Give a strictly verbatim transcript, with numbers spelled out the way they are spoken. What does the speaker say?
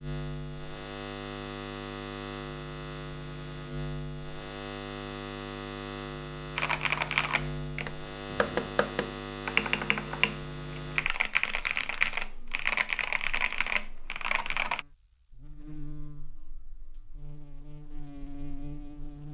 (no speech)